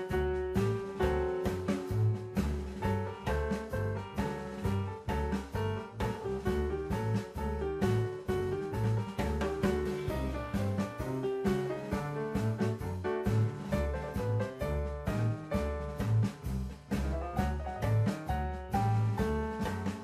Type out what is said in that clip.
(no speech)